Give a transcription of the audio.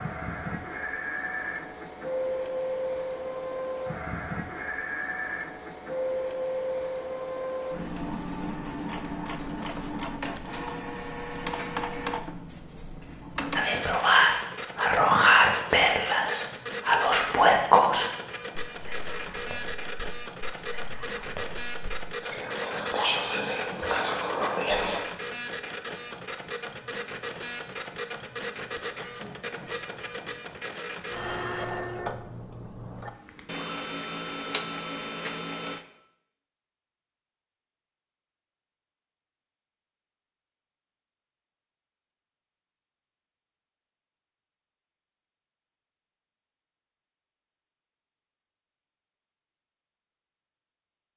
(no speech)